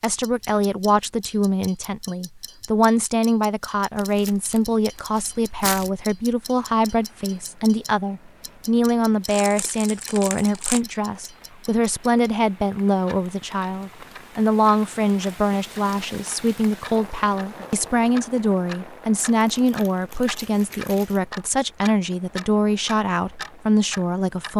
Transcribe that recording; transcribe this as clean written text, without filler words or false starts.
Estabrook Elliott watched the two women intently, the one standing by the cot arrayed in simple yet costly apparel with her beautiful high-bred face, and the other, kneeling on the bare, sanded floor in her print dress, with her splendid head bent low over the child, and the long fringe of burnished lashes sweeping the cold pallor. He sprang into the dory, and snatching an oar, pushed against the old wreck with such energy that the dory shot out from the shore like a foam.